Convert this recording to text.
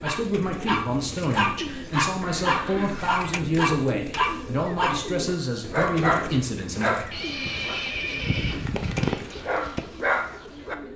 I stood with my feet upon the Stone Age, and saw myself 4,000 years away, and all my distresses as very little incidents in my...